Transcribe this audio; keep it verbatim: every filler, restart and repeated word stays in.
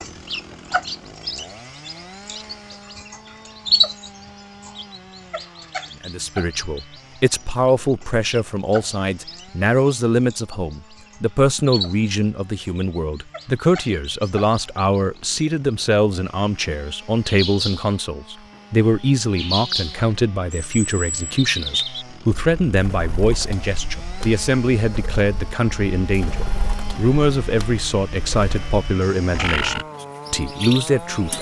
And the spiritual. Its powerful pressure from all sides narrows the limits of home, the personal region of the human world. The courtiers of the last hour seated themselves in armchairs on tables and consoles. They were easily marked and counted by their future executioners, who threatened them by voice and gesture. The assembly had declared the country in danger. Rumors of every sort excited popular imagination. To lose their truth